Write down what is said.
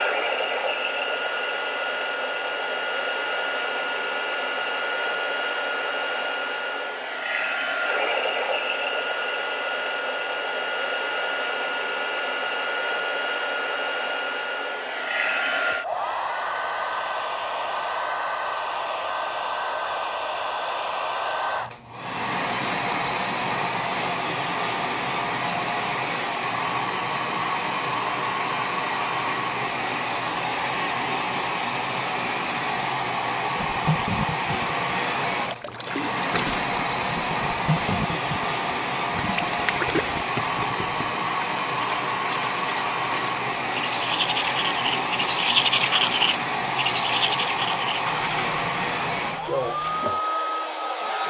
(no speech)